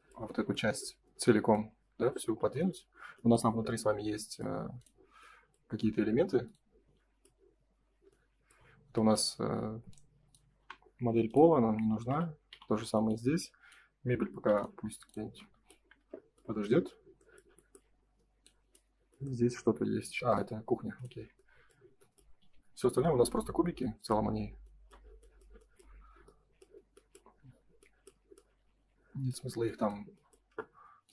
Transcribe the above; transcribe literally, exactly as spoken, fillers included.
вот эту часть целиком, да, всю подвинуть. У нас там внутри с вами есть э, какие-то элементы. Это у нас э, модель пола, нам не нужна. То же самое здесь. Мебель пока пусть где-нибудь подождет. Здесь что-то есть. А, это кухня, окей. Все остальное у нас просто кубики, в целом они... Нет смысла их там